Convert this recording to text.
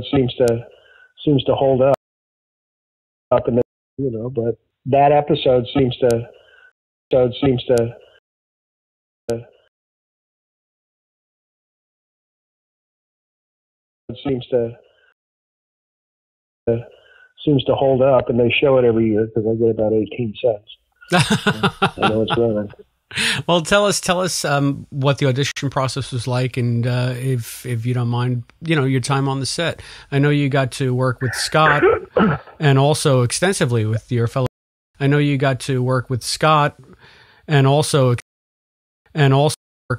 seems to hold up in the, but that episode seems to hold up, and they show it every year because I get about 18 cents. I know it's running. Well, tell us what the audition process was like, and if you don't mind, your time on the set. I know you got to work with Scott, and also extensively with your fellow. I know you got to work with Scott, and also work